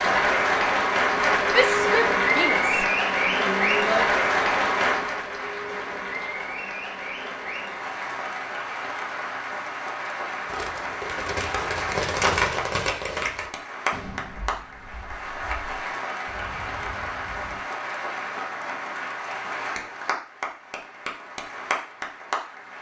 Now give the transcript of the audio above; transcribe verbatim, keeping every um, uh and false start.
Mr. Beast.